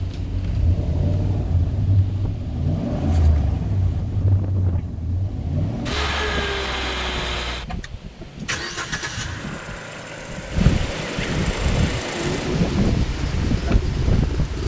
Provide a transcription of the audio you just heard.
(no speech)